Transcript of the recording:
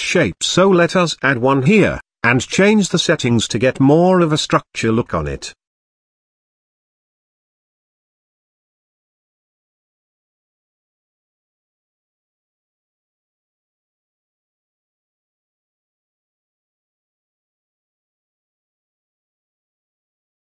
shape, so let us add one here, and change the settings to get more of a structure look on it.